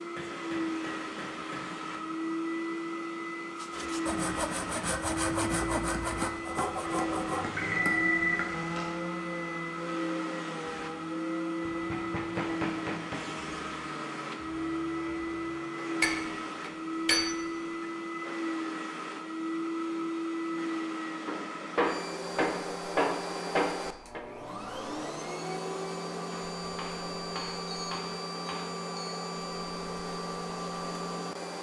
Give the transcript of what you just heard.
(no speech)